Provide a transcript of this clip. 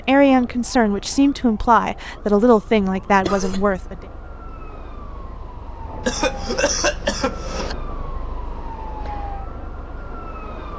airy unconcern which seemed to imply that a little thing like that wasn't worth a damn.